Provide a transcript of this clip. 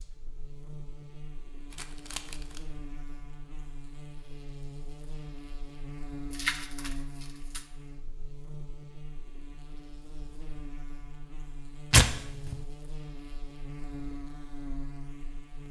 (no speech)